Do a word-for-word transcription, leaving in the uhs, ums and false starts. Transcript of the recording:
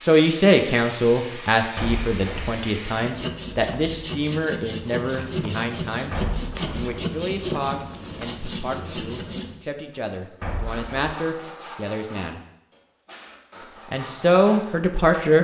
So you say, Council, asked he for the twentieth time, that this steamer is never behind time? In which Phileas Fogg and Passepartout accept each other. The one is master, the other is man. And so, her departure